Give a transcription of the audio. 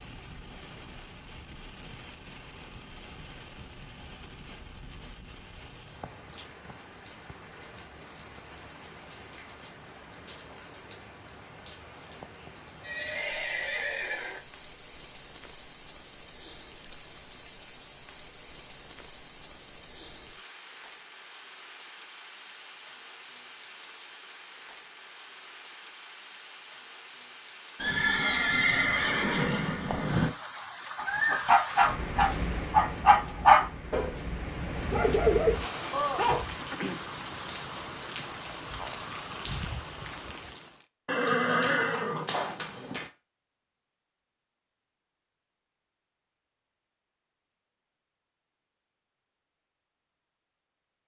(no speech)